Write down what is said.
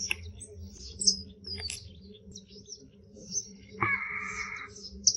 (no speech)